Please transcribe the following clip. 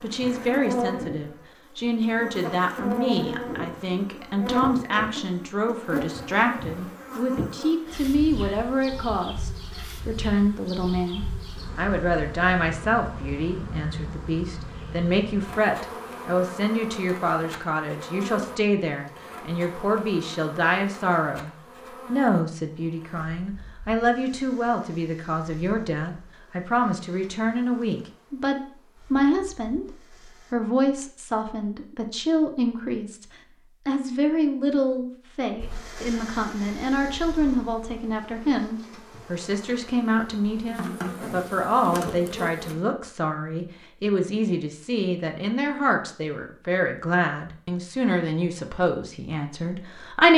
But she is very sensitive. She inherited that from me, I think, and Tom's action drove her distracted. "Would keep to me whatever it cost," returned the little man. "I would rather die myself, Beauty," answered the beast, "than make you fret. I will send you to your father's cottage. You shall stay there, and your poor beast shall die of sorrow." "No," said Beauty, crying. "I love you too well to be the cause of your death. I promise to return in a week." "But my husband?" Her voice softened, the chill increased. "Has very little faith in the continent, and our children have all taken after him." Her sisters came out to meet him, but for all they tried to look sorry, it was easy to see that in their hearts they were very glad. "Sooner than you suppose," he answered. "I